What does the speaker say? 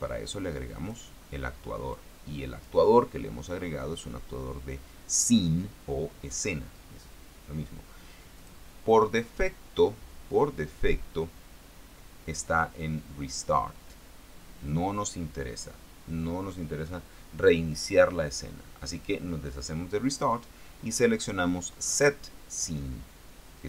Para eso le agregamos el actuador. Y el actuador que le hemos agregado es un actuador de scene o escena. Es lo mismo. Por defecto está en restart. No nos interesa reiniciar la escena. Así que nos deshacemos de restart y seleccionamos set scene.